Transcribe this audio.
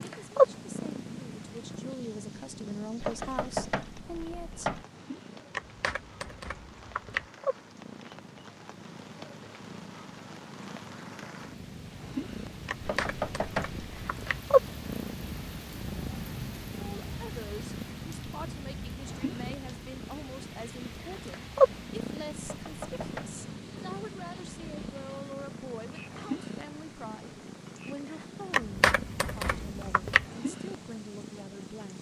It was much the same food to which Julia was accustomed in her uncle's house, and yet...